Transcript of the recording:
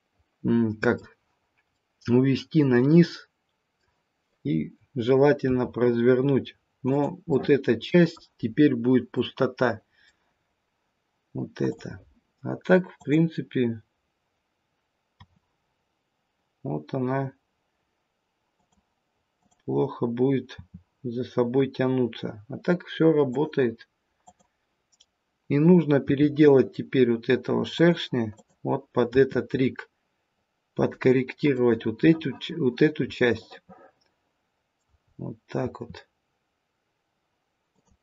как увести на низ и желательно развернуть. Но вот эта часть теперь будет пустота. Вот это. А так, в принципе, вот она плохо будет за собой тянуться. А так все работает. И нужно переделать теперь вот этого шершня вот под этот риг. Подкорректировать вот эту часть. Вот так вот.